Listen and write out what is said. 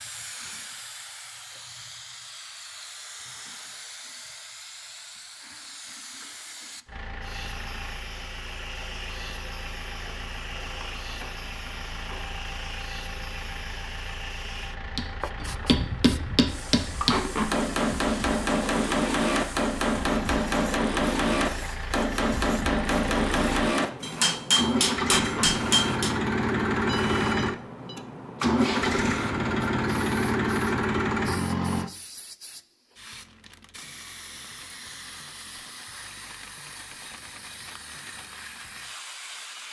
(no speech)